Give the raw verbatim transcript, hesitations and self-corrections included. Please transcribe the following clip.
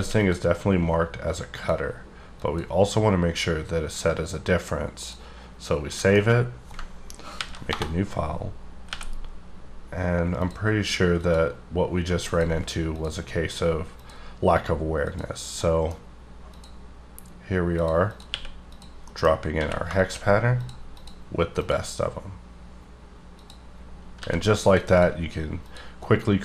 This thing is definitely marked as a cutter, but we also want to make sure that it's set as a difference. So we save it, make a new file, and I'm pretty sure that what we just ran into was a case of lack of awareness. So here we are, dropping in our hex pattern with the best of them. And just like that, you can quickly